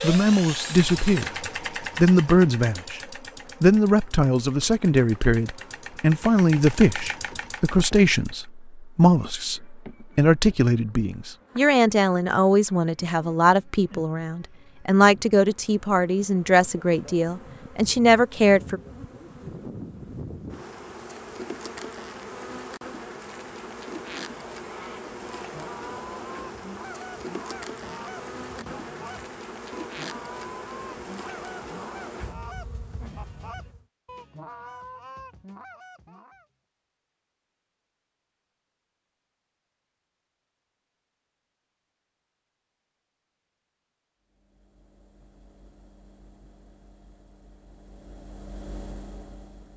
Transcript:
The mammals disappear. Then the birds vanish. Then the reptiles of the secondary period. And finally the fish, the crustaceans, mollusks, and articulated beings. Your Aunt Ellen always wanted to have a lot of people around and liked to go to tea parties and dress a great deal, and she never cared for